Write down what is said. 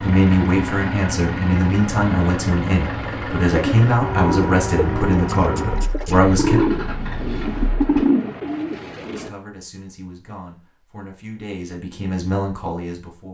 He made me wait for an answer, and in the meantime I went to an inn. But as I came out, I was arrested and put in the car, where I was discovered as soon as he was gone, for in a few days I became as melancholy as before.